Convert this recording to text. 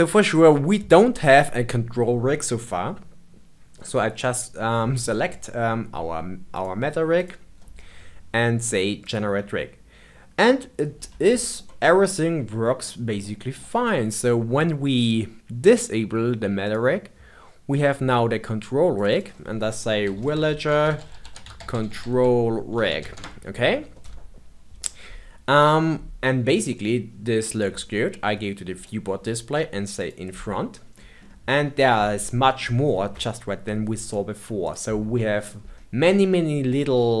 So for sure we don't have a control rig so far. So I just select our meta rig and say generate rig. And everything works basically fine. So when we disable the meta rig, we have now the control rig, and I say villager control rig. Okay. And basically this looks good. I go to the viewport display and say in front. And there is much more just right than we saw before. So we have many little